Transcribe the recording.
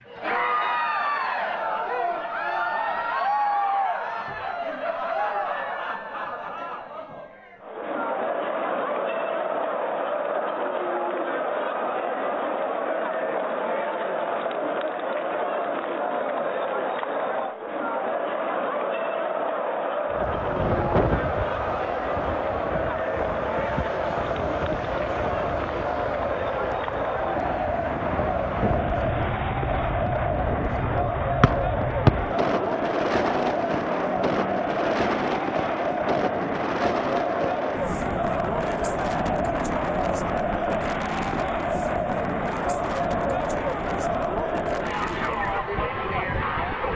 (no speech)